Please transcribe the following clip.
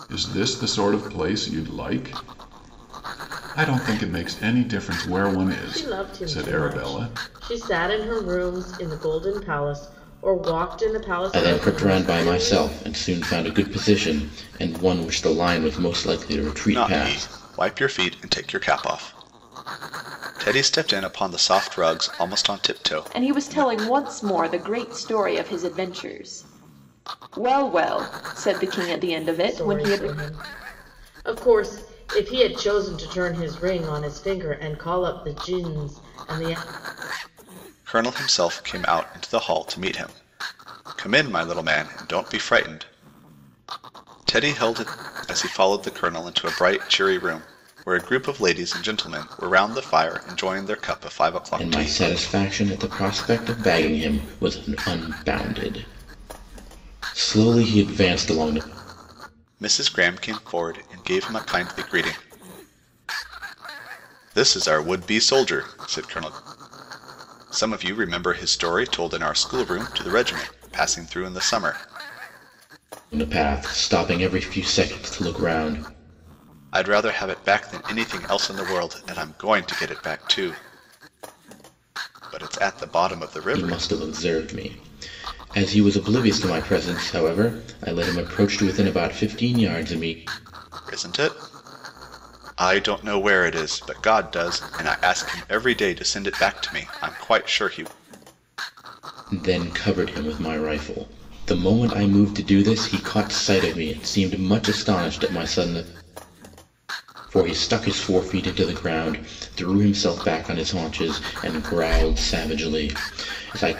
Is this the sort of place you'd like? I don't think it makes any difference where one is, said Arabella. She sat in her rooms in the Golden Palace, or walked in the palace. I then crept around by myself, and soon found a good position, and one which the lion was most likely to retreat past. Wipe your feet and take your cap off. Teddy stepped in upon the soft rugs almost on tiptoe. And he was telling once more the great story of his adventures. Well, well, said the king at the end of it, when he had... Of course, if he had chosen to turn his ring on his finger and call up the jinns and the... Colonel himself came out into the hall to meet him. Come in, my little man, and don't be frightened. Teddy held it as he followed the colonel into a bright, cheery room, where a group of ladies and gentlemen were round the fire enjoying their cup of 5 o'clock tea. And my satisfaction at the prospect of bagging him was unbounded. Slowly he advanced along the... Mrs. Graham came forward and gave him a kindly greeting. This is our would-be soldier, said Colonel. Some of you remember his story told in our schoolroom to the regiment, passing through in the summer. In the path, stopping every few seconds to look round. I'd rather have it back than anything else in the world, and I'm going to get it back too. But it's at the bottom of the river. He must have observed me. As he was oblivious to my presence, however, I let him approach to within about 15 yards of me. Isn't it? I don't know where it is, but God does, and I ask him every day to send it back to me. I'm quite sure he will. Then covered him with my rifle. The moment I moved to do this, he caught sight of me and seemed much astonished at my sudden... For he stuck his 4 feet into the ground, threw himself back on his haunches, and growled savagely. As I